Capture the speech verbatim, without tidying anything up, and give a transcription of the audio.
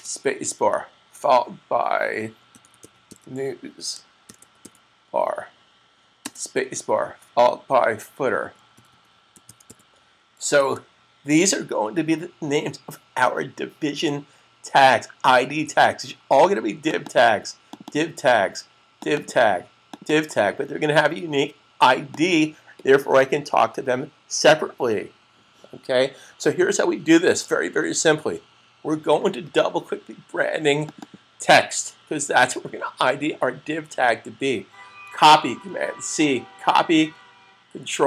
spacebar followed by news bar, spacebar followed by footer. So these are going to be the names of our division tags, I D tags. It's all going to be div tags, div tags, div tag, div tag, but they're going to have a unique I D, therefore I can talk to them separately. Okay, so here's how we do this very, very simply. We're going to double click the branding text because that's what we're going to I D our div tag to be. Copy, Command C, copy, Control